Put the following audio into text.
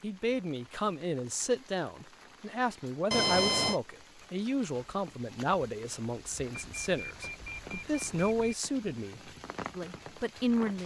He bade me come in and sit down, and asked me whether I would smoke it, a usual compliment nowadays amongst saints and sinners. But this no way suited me. But inwardly